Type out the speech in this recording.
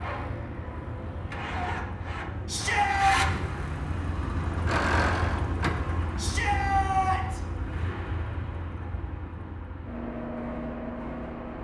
(no speech)